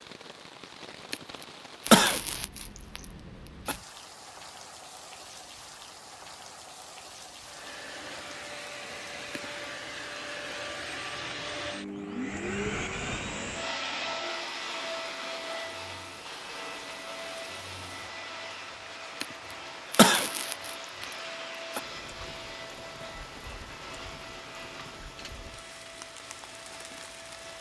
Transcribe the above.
(no speech)